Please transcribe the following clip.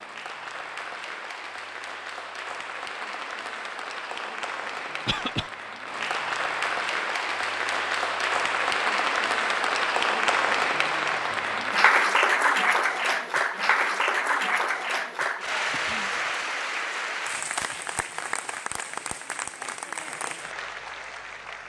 (no speech)